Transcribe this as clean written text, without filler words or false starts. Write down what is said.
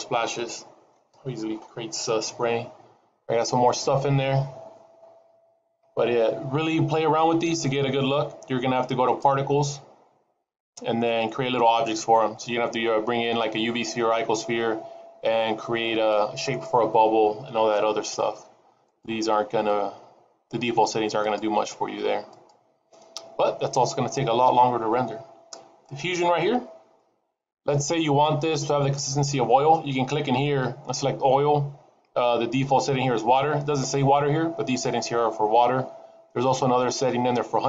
splashes. Easily creates spray. I got some more stuff in there. But yeah, really play around with these to get a good look. You're gonna have to go to particles and then create little objects for them. So you're gonna have to bring in like a UV sphere, icosphere, and create a shape for a bubble and all that other stuff. These aren't gonna, the default settings aren't gonna do much for you there. But that's also gonna take a lot longer to render. Diffusion right here. Let's say you want this to have the consistency of oil. You can click in here and select oil. The default setting here is water. It doesn't say water here, but these settings here are for water. There's also another setting in there for